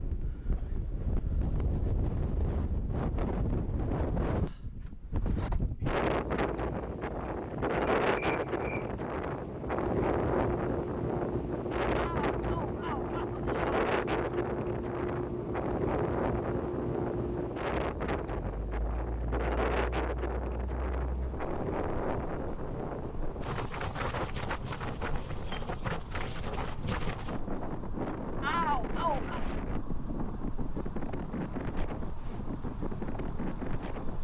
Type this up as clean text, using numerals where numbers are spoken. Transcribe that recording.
(no speech)